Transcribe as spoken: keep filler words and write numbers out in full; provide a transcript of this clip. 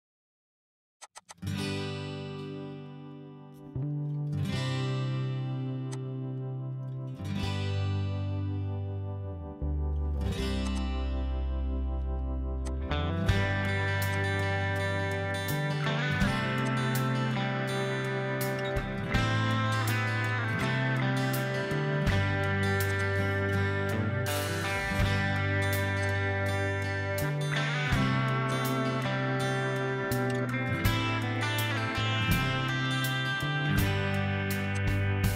(no speech)